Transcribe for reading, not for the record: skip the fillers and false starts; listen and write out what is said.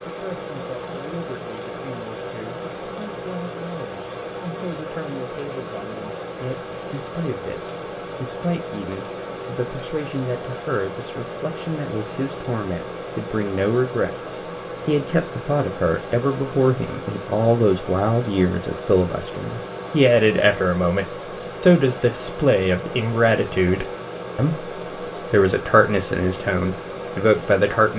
express themselves deliberately between those two, might want knowledge, and so turn their tables on them. Yet, in spite of this, in spite even of the persuasion that to her this reflection that was his torment could bring no regrets, he had kept the thought of her ever before him in all those wild years of filibustering. He added after a moment, "So does the display of ingratitude." There was a tartness in his tone, evoked by the tartness